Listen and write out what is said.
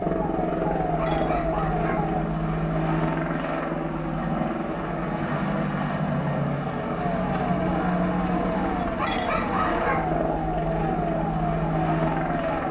(no speech)